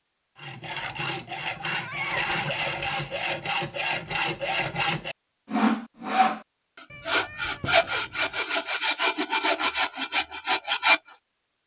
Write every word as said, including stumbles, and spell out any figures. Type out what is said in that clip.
(no speech)